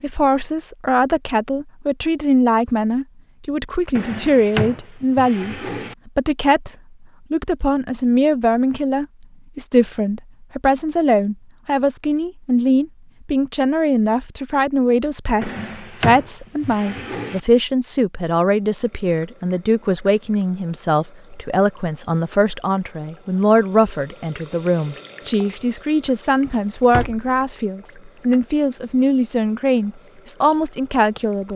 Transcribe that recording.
If horses or other cattle were treated in like manner, they would quickly deteriorate in value. But the cat, looked upon as a mere vermin killer, is different, her presence alone, however skinny and lean, being generally enough to frighten away those pests, rats and mice. The fish and soup had already disappeared, and the Duke was wakening himself to eloquence on the first entree, when Lord Rufford entered the room. "Chief, these creatures sometimes work in grass fields, and in fields of newly sown grain is almost incalculable.